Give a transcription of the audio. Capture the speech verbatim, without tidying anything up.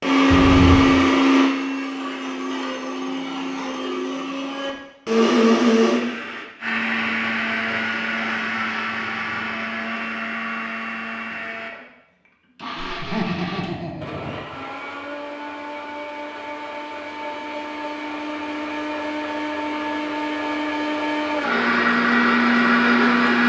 (no speech)